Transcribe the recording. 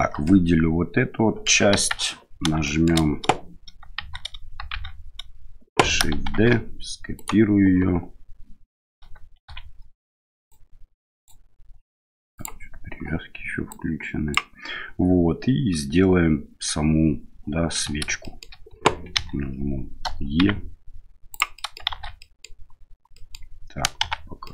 Так, выделю вот эту вот часть. Нажмем Shift-D, скопирую ее. Привязки еще включены. Вот, и сделаем саму, да, свечку. Нажму Е. Так, пока.